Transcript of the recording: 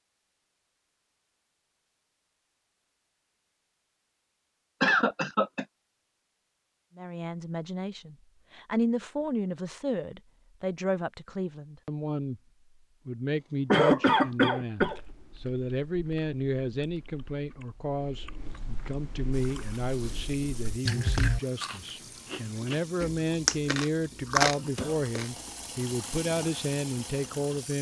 Marianne's imagination, and in the forenoon of the 3rd, they drove up to Cleveland. Someone would make me judge in the land, so that every man who has any complaint or cause would come to me, and I would see that he received justice. And whenever a man came near to bow before him, he would put out his hand and take hold of him